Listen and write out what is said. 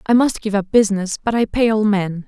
I must give up business, but I pay all men.